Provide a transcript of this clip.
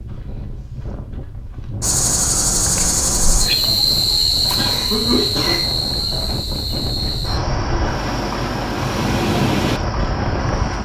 (no speech)